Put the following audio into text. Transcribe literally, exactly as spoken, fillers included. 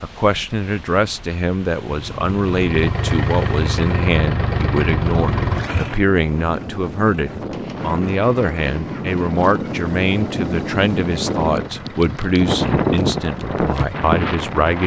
A question addressed to him that was unrelated to what was in hand he would ignore, appearing not to have heard it. On the other hand, a remark germane to the trend of his thoughts would produce an instant reply out of his ragged